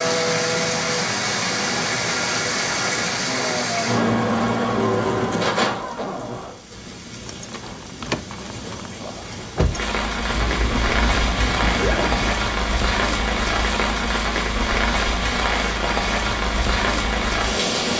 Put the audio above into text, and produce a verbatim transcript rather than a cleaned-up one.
(no speech)